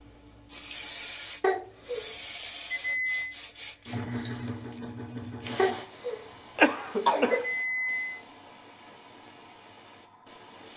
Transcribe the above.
(no speech)